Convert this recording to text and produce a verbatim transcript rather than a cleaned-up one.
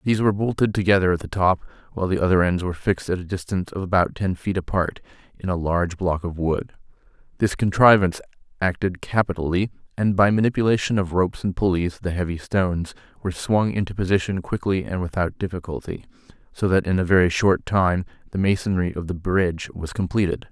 These were bolted together at the top, while the other ends were fixed at a distance of about ten feet apart in a large block of wood. This contrivance acted capitally, and by manipulation of ropes and pulleys, the heavy stones were swung into position quickly and without difficulty, so that in a very short time the masonry of the bridge was completed.